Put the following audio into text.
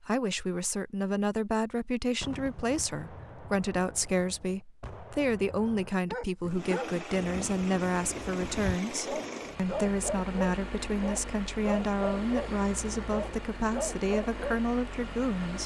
I wish we were certain of another bad reputation to replace her, grunted out Scaresby. They are the only kind of people who give good dinners and never ask for returns. And there is not a matter between this country and our own that rises above the capacity of a colonel of dragoons.